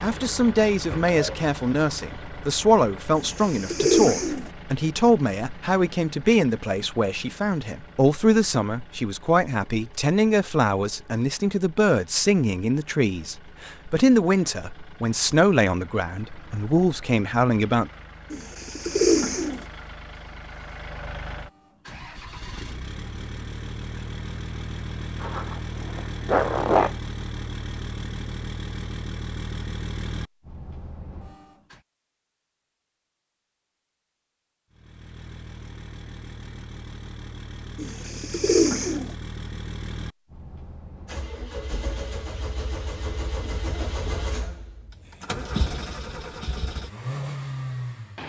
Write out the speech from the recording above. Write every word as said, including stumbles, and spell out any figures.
After some days of Maya's careful nursing, the swallow felt strong enough to talk, and he told Maya how he came to be in the place where she found him. All through the summer she was quite happy, tending her flowers and listening to the birds singing in the trees. But in the winter, when snow lay on the ground and wolves came howling about,